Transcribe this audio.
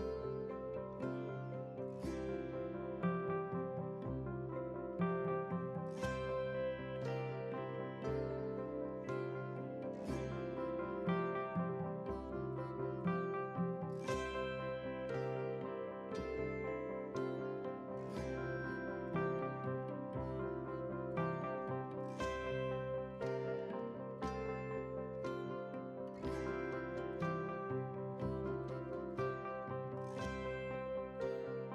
(no speech)